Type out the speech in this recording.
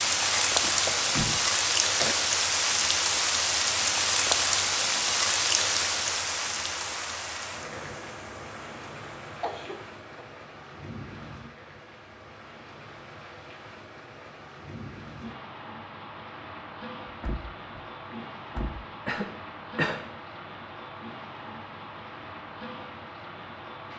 (no speech)